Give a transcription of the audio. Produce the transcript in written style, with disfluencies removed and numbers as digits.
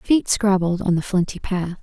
Feet scrabbled on the flinty path.